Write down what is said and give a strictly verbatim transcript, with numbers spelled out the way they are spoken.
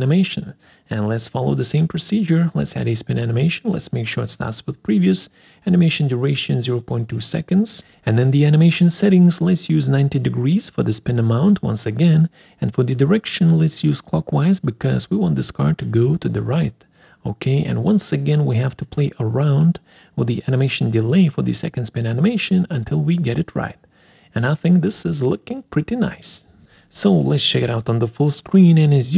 animation. And let's follow the same procedure. Let's add a spin animation. Let's make sure it starts with previous. Animation duration zero point two seconds. And then the animation settings, let's use ninety degrees for the spin amount once again. And for the direction, let's use clockwise because we want this car to go to the right. Okay, and once again, we have to play around with the animation delay for the second spin animation until we get it right. And I think this is looking pretty nice. So let's check it out on the full screen, and as you